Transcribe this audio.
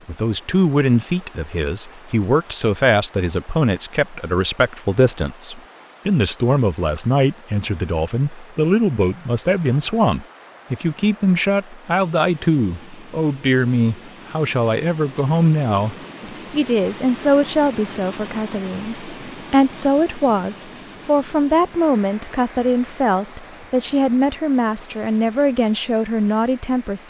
With those 2 wooden feet of his, he worked so fast that his opponents kept at a respectful distance. "In the storm of last night," answered the Dolphin, "the little boat must have been swamped. If you keep him shut, I'll die too. Oh dear me, how shall I ever go home now?" "It is, and so it shall be so for Catherine." And so it was, for from that moment Catherine felt that she had met her master and never again showed her naughty tempers